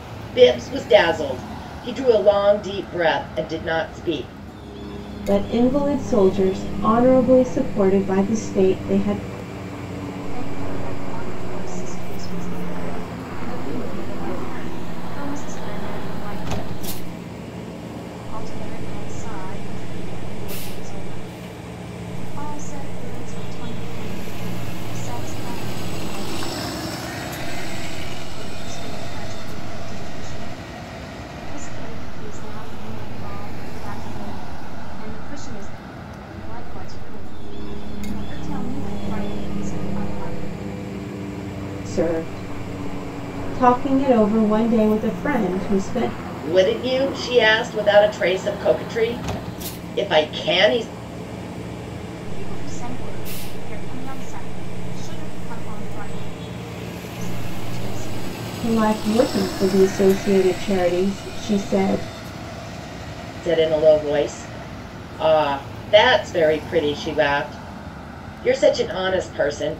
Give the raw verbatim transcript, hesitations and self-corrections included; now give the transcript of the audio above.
Bibbs was dazzled. He drew a long, deep breath and did not speak. But invalid soldiers, honorably supported by the state they had served. Talking it over one day with a friend who spent... Wouldn't you? She asked without a trace of coquetry. If I can, he's... Her life working for the Associated Charities, she said. Said in a low voice. Ah, that's very pretty, she laughed. You're such an honest person.